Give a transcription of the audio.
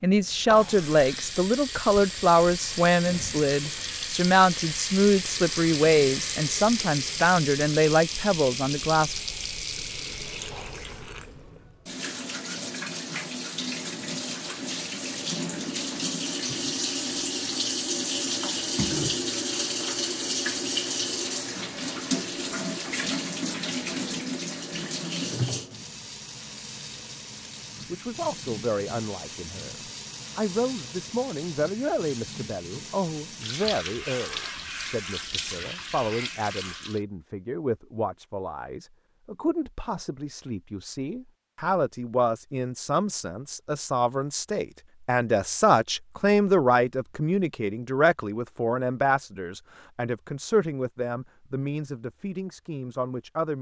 In these sheltered lakes, the little colored flowers swam and slid, surmounted smooth, slippery waves, and sometimes foundered and lay like pebbles on the glass. Which was also very unlike in her. "I rose this morning very early, Mr. Bellew." "Oh, very early," said Miss Priscilla, following Adam's laden figure with watchful eyes. "Couldn't possibly sleep, you see." Reality was, in some sense, a sovereign state, and as such claimed the right of communicating directly with foreign ambassadors, and of concerting with them the means of defeating schemes on which other